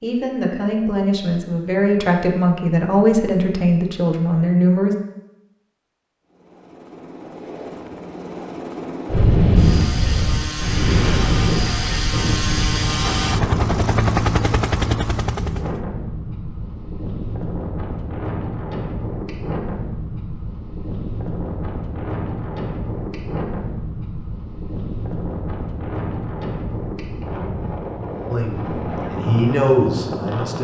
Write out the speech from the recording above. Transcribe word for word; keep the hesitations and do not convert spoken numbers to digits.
even the cunning blandishments of a very attractive monkey that always had entertained the children on their numerous and he knows I must